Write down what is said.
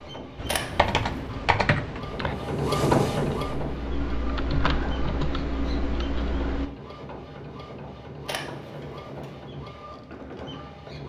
(no speech)